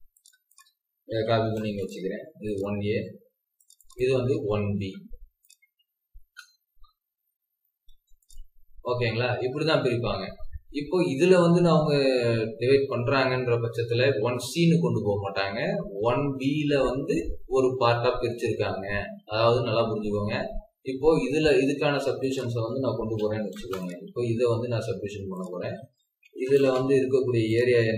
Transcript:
Copy பண்ணி இங்கே வச்சுக்கிறேன். இது 1A, இது வந்து 1B. ஓகேங்களா? இப்படி தான் பிரிப்பாங்க. இப்போ இதுல வந்து அவங்க டிவைட் பண்றாங்கன்ற பட்சத்துல 1Cன்னு கொண்டு போக மாட்டாங்க. 1Bல வந்து ஒரு பார்ட்டா பிரிச்சிருக்காங்க. அதாவது நல்லா புரிஞ்சுக்கோங்க. இப்போ இதுக்கான சப்டிவிஷன்ஸை வந்து நான் கொண்டு போறேன்னு வச்சுக்கோங்க. இப்போ இதை வந்து நான் சப்டிவிஷன் பண்ண போறேன். இதுல வந்து இருக்கக்கூடிய ஏரியா